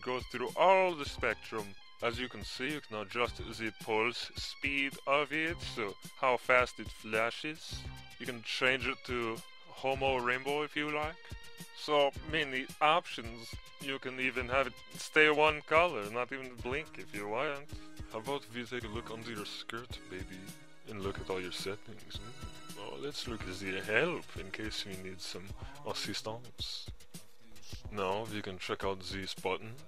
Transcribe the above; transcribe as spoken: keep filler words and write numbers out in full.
goes through all the spectrum. As you can see, you can adjust the pulse speed of it, so how fast it flashes. You can change it to Homo Rainbow if you like. So many options. You can even have it stay one color, not even blink if you want. How about if you take a look under your skirt, baby, and look at all your settings? Oh, let's look at the help in case you need some assistance. Now you can check out this button